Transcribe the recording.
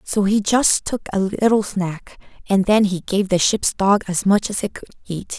So he just took a little snack, and then he gave the ship's dog as much as it could eat.